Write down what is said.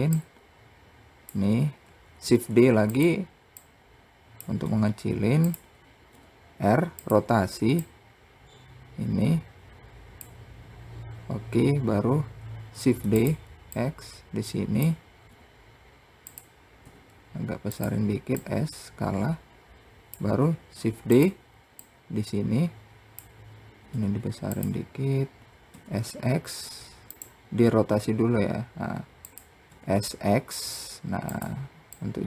nih, shift D lagi untuk mengecilin, R rotasi ini, oke, baru shift D X di sini, agak besarin dikit, S skala, baru shift D di sini, ini dibesarin dikit, SX dirotasi dulu ya, nah, SX, nah untuk